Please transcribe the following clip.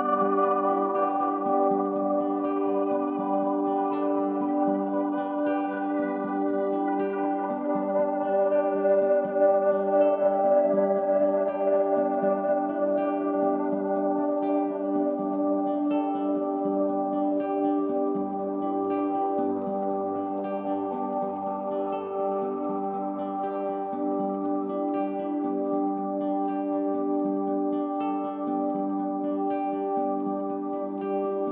(no speech)